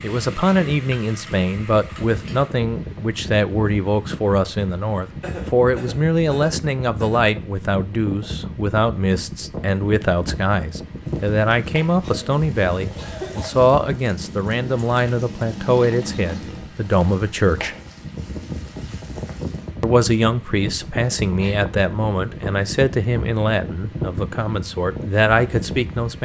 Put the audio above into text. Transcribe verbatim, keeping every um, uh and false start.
It was upon an evening in Spain, but with nothing which that word evokes for us in the north, for it was merely a lessening of the light, without dews, without mists, and without skies, that I came up a stony valley and saw against the random line of the plateau at its head the dome of a church. There was a young priest passing me at that moment, and I said to him in Latin of a common sort that I could speak no Spanish.